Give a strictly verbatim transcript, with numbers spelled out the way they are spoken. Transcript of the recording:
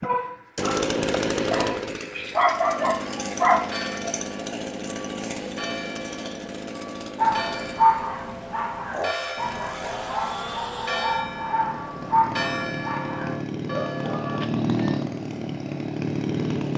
(no speech)